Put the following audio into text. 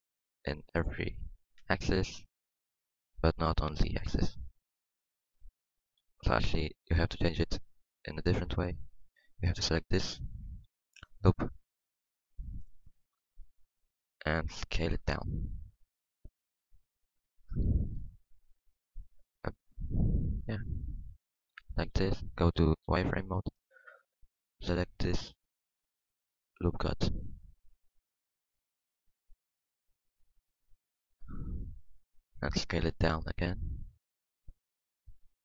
in every axis, but not on Z axis. So actually you have to change it in a different way. You have to select this loop and scale it down. Yeah, like this. Go to wireframe mode, select this loop cut, and scale it down again.